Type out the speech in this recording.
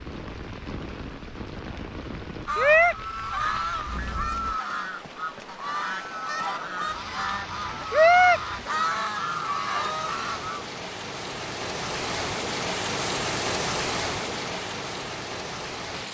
(no speech)